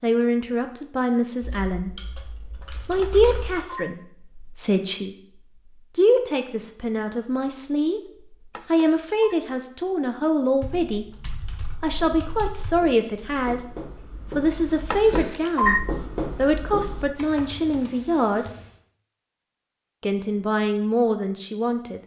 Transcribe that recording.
They were interrupted by Mrs. Allen. "My dear Catherine," said she, "do you take this pin out of my sleeve? I am afraid it has torn a hole already. I shall be quite sorry if it has, for this is a favourite gown, though it cost but 9 shillings a yard." Bent in buying more than she wanted,